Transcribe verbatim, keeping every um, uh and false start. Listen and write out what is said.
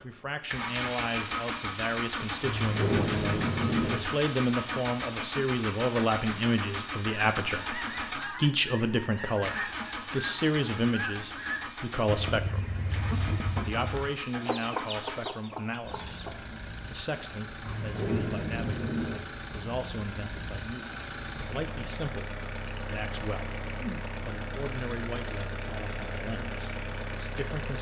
Refraction analyzed out the various constituents of the light and displayed them in the form of a series of overlapping images of the aperture, each of a different color. This series of images we call a spectrum. The operation we now call spectrum analysis. The sextant, as used by navigators, was also invented by Newton. If light be simple, it acts well, but if ordinary white light fall upon a lens, its different